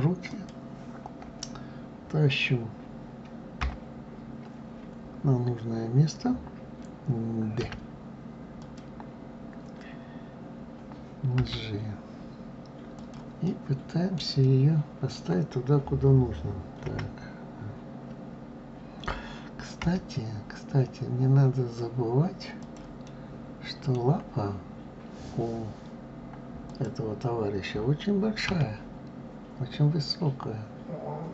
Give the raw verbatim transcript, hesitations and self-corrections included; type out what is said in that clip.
руки. Тащим на нужное место. Д. G. И пытаемся ее поставить туда, куда нужно. Так. Кстати, кстати, не надо забывать, что лапа у этого товарища очень большая, очень высокая.